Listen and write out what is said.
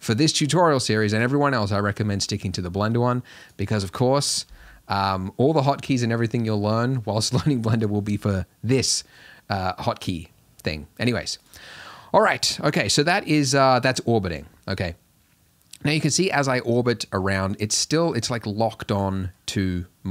For this tutorial series and everyone else, I recommend sticking to the Blender one because, of course, all the hotkeys and everything you'll learn whilst learning Blender will be for this hotkey thing. Anyways, all right, okay, so that's orbiting, okay. Now you can see as I orbit around, it's like locked on to